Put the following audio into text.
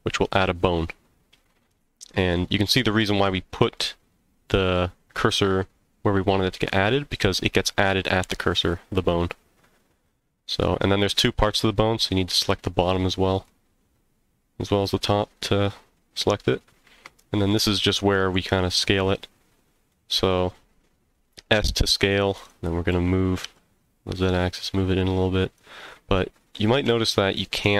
which will add a bone. And you can see the reason why we put the cursor where we wanted it to get added, because it gets added at the cursor, the bone. So, and then there's two parts of the bone, so you need to select the bottom as well as the top to select it. And then this is just where we kind of scale it. So S to scale, then we're going to move the Z-axis, move it in a little bit. But you might notice that you can't